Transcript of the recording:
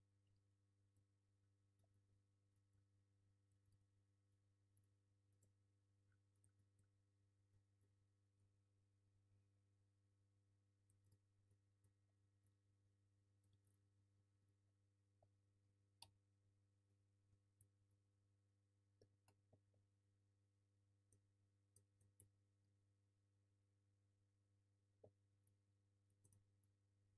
(no speech)